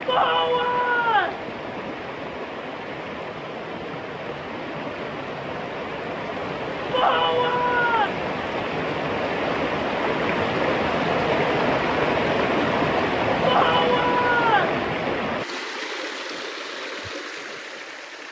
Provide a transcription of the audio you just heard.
Forward! Forward! Forward!